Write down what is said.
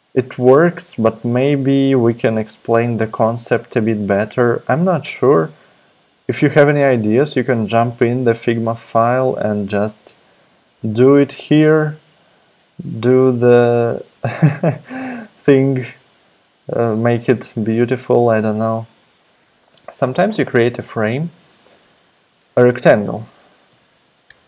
It works, but maybe we can explain the concept a bit better. I'm not sure. If you have any ideas, you can jump in the Figma file and just do it here. Do the thing, make it beautiful, I don't know. Sometimes you create a frame, a rectangle.